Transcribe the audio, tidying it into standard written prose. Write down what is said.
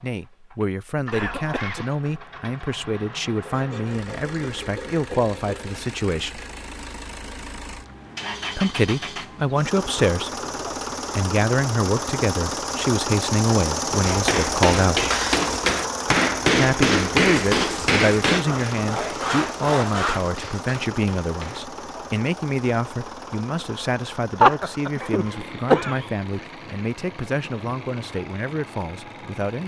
Nay, were your friend Lady Catherine to know me, I am persuaded she would find me in every respect ill-qualified for the situation. Come, Kitty, I want you upstairs." And gathering her work together, she was hastening away when Elizabeth called out, "Happy and very rich, and by refusing your hand, do all in my power to prevent your being otherwise. In making me the offer, you must have satisfied the delicacy of your feelings with regard to my family, and may take possession of Longbourn Estate whenever it falls, without any